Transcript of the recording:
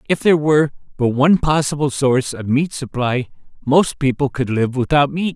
If there were but one possible source of meat supply, most people could live without meat.